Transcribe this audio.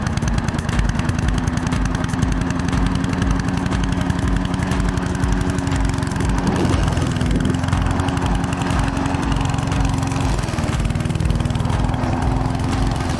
(no speech)